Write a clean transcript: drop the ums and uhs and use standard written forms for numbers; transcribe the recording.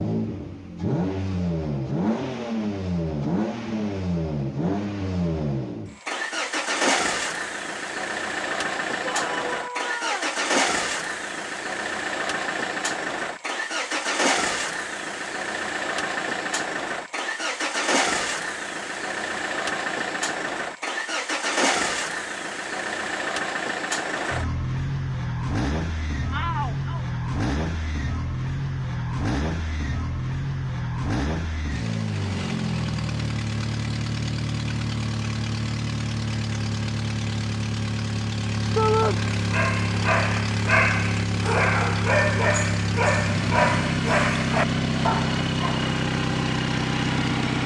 (no speech)